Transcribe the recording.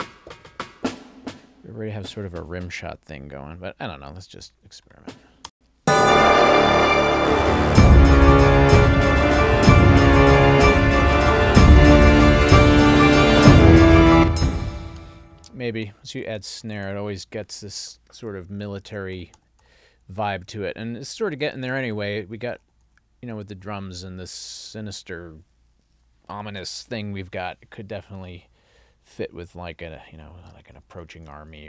We already have sort of a rim shot thing going, but I don't know. Let's just experiment. Maybe once you add snare, it always gets this sort of military vibe to it, and it's sort of getting there anyway. We got, you know, with the drums and this sinister, ominous thing we've got, it could definitely fit with like a, you know, like an approaching army